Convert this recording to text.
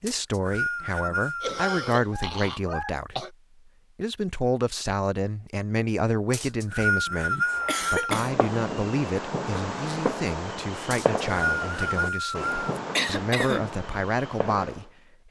This story, however, I regard with a great deal of doubt. It has been told of Saladin and many other wicked and famous men, but I do not believe it is an easy thing to frighten a child into going to sleep. As a member of the piratical body,